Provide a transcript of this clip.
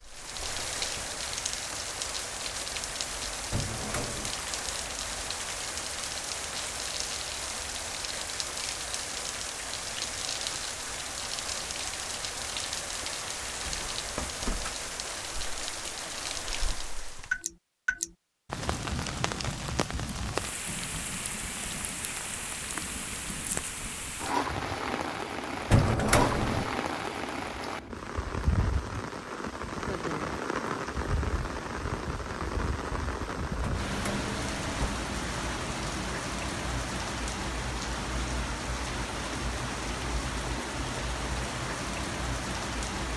(no speech)